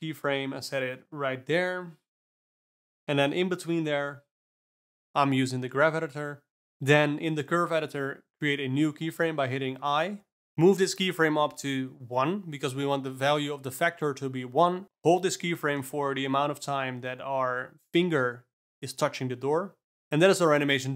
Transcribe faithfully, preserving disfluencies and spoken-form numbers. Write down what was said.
keyframe and set it right there. And then in between there, I'm using the graph editor. Then in the curve editor, create a new keyframe by hitting I. Move this keyframe up to one because we want the value of the vector to be one. Hold this keyframe for the amount of time that our finger is touching the door. And that is our animation